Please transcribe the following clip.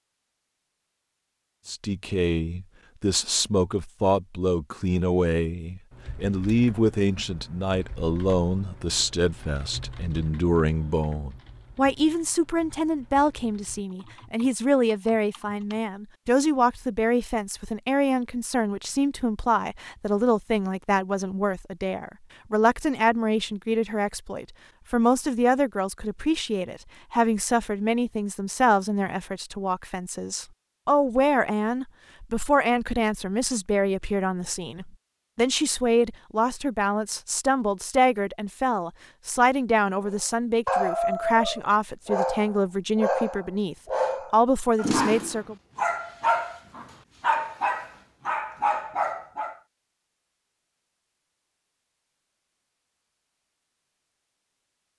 decay, this smoke of thought blow clean away, and leave with ancient night alone the steadfast and enduring bone. Why, even Superintendent Bell came to see me, and he's really a very fine man. Josie walked the berry fence with an airy unconcern which seemed to imply that a little thing like that wasn't worth a dare. Reluctant admiration greeted her exploit, for most of the other girls could appreciate it, having suffered many things themselves in their efforts to walk fences. "Oh, where, Anne?" Before Anne could answer, Mrs. Barry appeared on the scene. Then she swayed, lost her balance, stumbled, staggered, and fell, sliding down over the sun-baked roof and crashing off it through the tangle of Virginia creeper beneath, all before the dismayed circle.